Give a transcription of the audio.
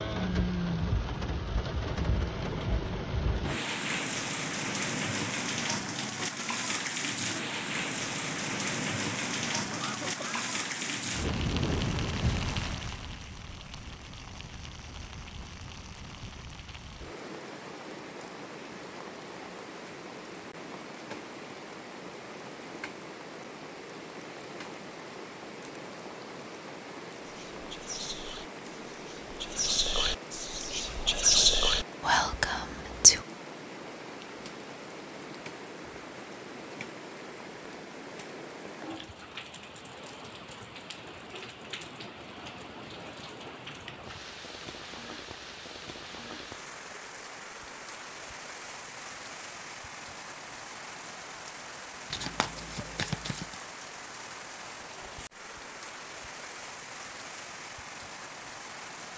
(no speech)